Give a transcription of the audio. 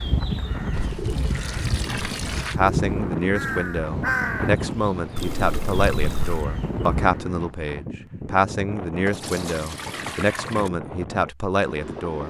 Passing the nearest window, the next moment he tapped politely at the door, while Captain Littlepage. Passing the nearest window, the next moment he tapped politely at the door,